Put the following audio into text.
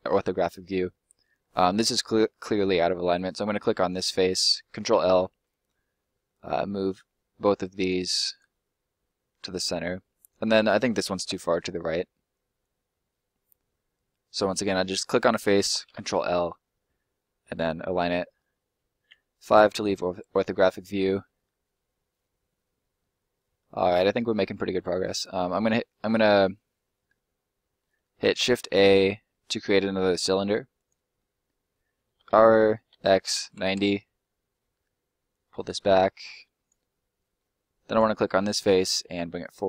orthographic view. This is clearly out of alignment, so I'm going to click on this face, Control L, move both of these to the center, and then I think this one's too far to the right. So once again, I just click on a face, Control L, and then align it. 5 to leave orthographic view. Alright, I think we're making pretty good progress. I'm gonna hit Shift A to create another cylinder. RX90. Pull this back. Then I want to click on this face and bring it forward.